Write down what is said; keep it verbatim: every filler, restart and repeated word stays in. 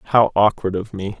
How awkward of me.